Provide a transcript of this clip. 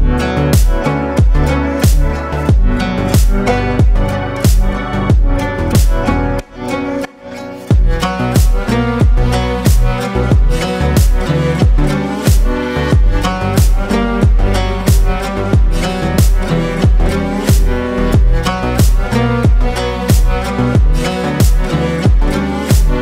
(no speech)